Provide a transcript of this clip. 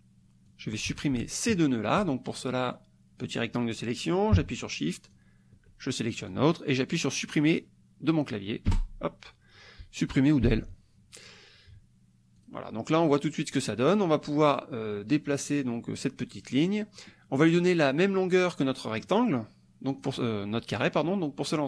Je vais supprimer ces deux nœuds-là, donc pour cela, petit rectangle de sélection, j'appuie sur Shift, je sélectionne l'autre, et j'appuie sur supprimer de mon clavier. Hop, supprimer Udel. Voilà, donc là on voit tout de suite ce que ça donne. On va pouvoir déplacer donc cette petite ligne. On va lui donner la même longueur que notre rectangle, donc pour notre carré, pardon. Donc pour cela